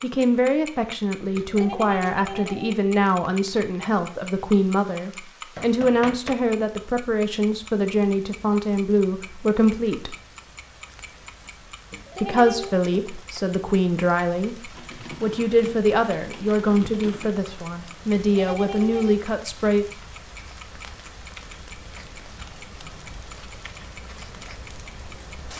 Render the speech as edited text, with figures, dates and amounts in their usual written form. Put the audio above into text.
He came very affectionately to inquire after the even now uncertain health of the Queen mother, and to announce to her that the preparations for the journey to Fontainebleau were complete. "Because, Philippe," said the Queen dryly, "what you did for the other you are going to do for this one." Medea, with a newly cut spray